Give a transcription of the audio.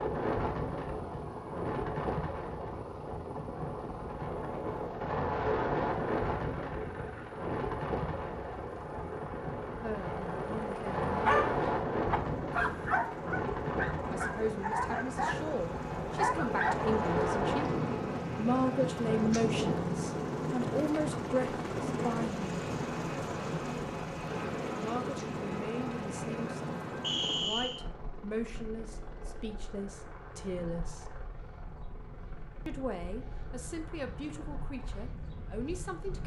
Mrs. Shaw. She's come back to England, hasn't she? Margaret lay motionless and almost breathless by him. Margaret had remained in the same spot, white, motionless, speechless, tearless. Way as simply a beautiful creature, only something to